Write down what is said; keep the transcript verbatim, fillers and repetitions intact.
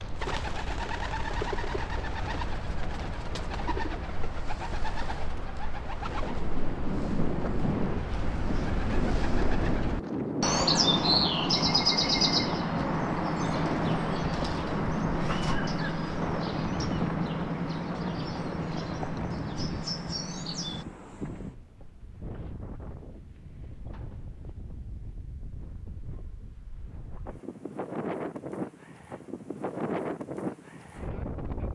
(no speech)